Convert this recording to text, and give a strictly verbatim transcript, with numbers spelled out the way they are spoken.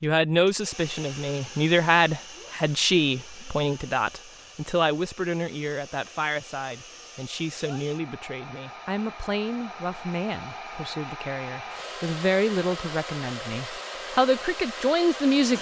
You had no suspicion of me, neither had, had she, pointing to Dot, until I whispered in her ear at that fireside, and she so nearly betrayed me. I am a plain, rough man, pursued the carrier, with very little to recommend me. How the cricket joins the music